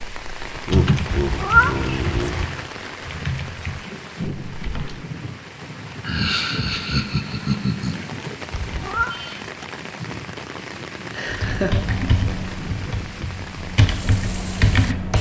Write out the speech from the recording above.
(no speech)